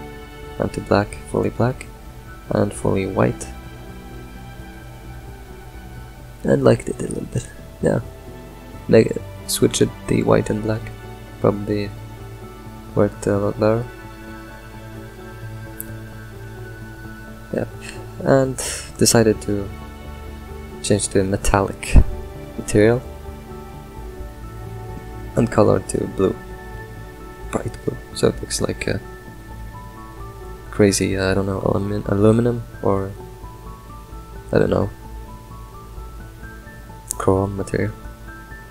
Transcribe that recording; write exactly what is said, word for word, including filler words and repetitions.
and to black, fully black, and fully white. And liked it a little bit, yeah. Make it, switch it the white and black, probably worked a lot better. Yep, and decided to change to metallic material and color to blue, bright blue, so it looks like a crazy, I don't know, alumin aluminum or I don't know, chrome material.